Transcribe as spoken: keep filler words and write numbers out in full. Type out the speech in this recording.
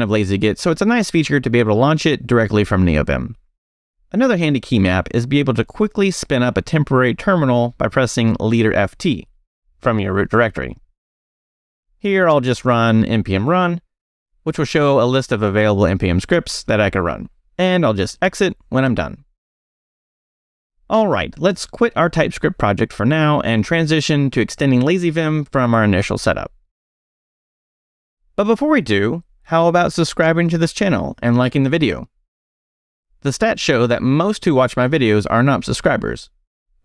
of lazy to get, so it's a nice feature to be able to launch it directly from NeoVim. Another handy key map is be able to quickly spin up a temporary terminal by pressing leader F T from your root directory. Here I'll just run npm run, which will show a list of available npm scripts that I can run, and I'll just exit when I'm done. Alright, let's quit our TypeScript project for now and transition to extending LazyVim from our initial setup. But before we do, how about subscribing to this channel and liking the video? The stats show that most who watch my videos are not subscribers.